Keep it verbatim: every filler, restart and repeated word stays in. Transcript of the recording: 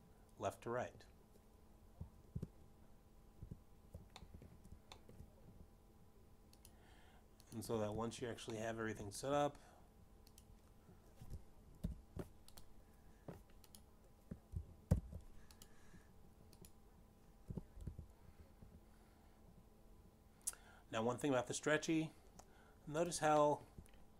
left to right. And so that once you actually have everything set up, now one thing about the stretchy, notice how